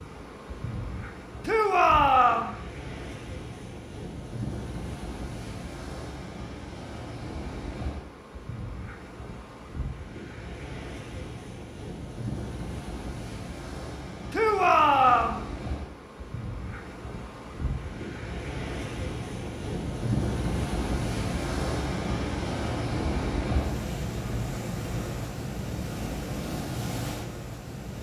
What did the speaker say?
2-1.